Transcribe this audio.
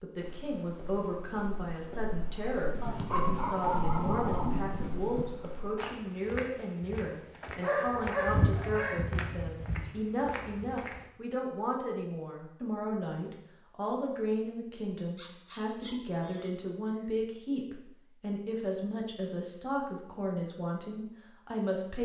But the King was overcome by a sudden terror when he saw the enormous pack of wolves approaching nearer and nearer, and calling out to Ferko, he said: "Enough, enough, we don't want any more. To morrow night all the grain in the kingdom has to be gathered into one big heap, and if as much as a stalk of corn is wanting, I must pay